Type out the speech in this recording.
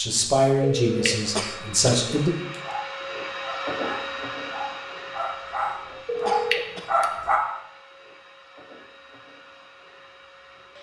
aspiring geniuses and such